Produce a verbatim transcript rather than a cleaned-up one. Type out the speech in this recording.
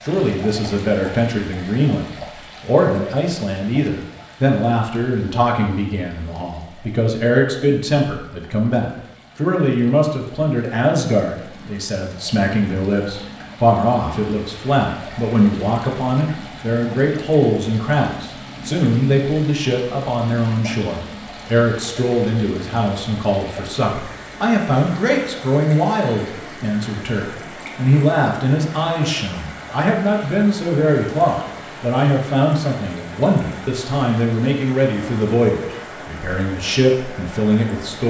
Surely this is a better country than Greenland, or than Iceland either. Then laughter and talking began in the hall, because Eric's good temper had come back. Surely you must have plundered Asgard, they said, smacking their lips. Far off it looks flat, but when you walk upon it, there are great holes and cracks. Soon they pulled the ship up on their own shore. Eric strolled into his house and called for supper. "I have found grapes growing wild," answered Turk, and he laughed and his eyes shone. "I have not been so very far, but I have found something wonderful." This time they were making ready for the voyage, preparing the ship and filling it with stores.